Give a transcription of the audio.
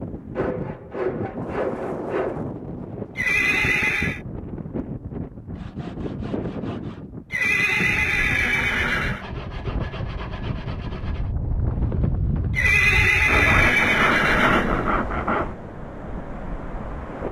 (no speech)